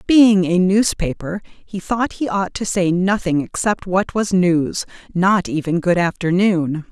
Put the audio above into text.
Being a newspaper, he thought he ought to say nothing except what was news, not even good afternoon.